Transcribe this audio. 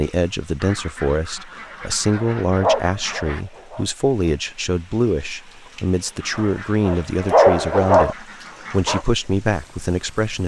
the edge of the denser forest, a single large ash tree whose foliage showed bluish amidst the truer green of the other trees around it, when she pushed me back with an expression